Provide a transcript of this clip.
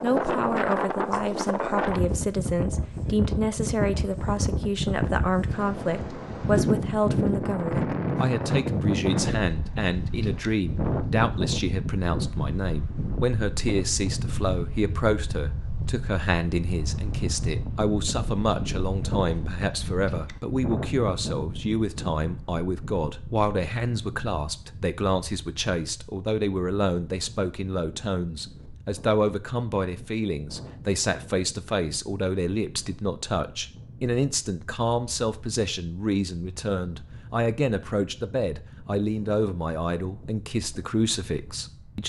no power over the lives and property of citizens deemed necessary to the prosecution of the armed conflict was withheld from the government. I had taken Brigitte's hand and, in a dream, doubtless she had pronounced my name. When her tears ceased to flow, he approached her, took her hand in his and kissed it. I will suffer much, a long time, perhaps forever, but we will cure ourselves, you with time, I with God. While their hands were clasped, their glances were chaste. Although they were alone, they spoke in low tones. As though overcome by their feelings, they sat face to face, although their lips did not touch. In an instant, calm self-possession, reason returned. I again approached the bed. I leaned over my idol and kissed the crucifix.